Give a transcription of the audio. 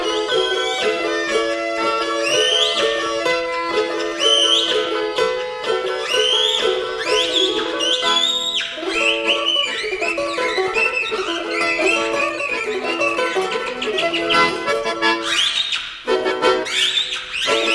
(no speech)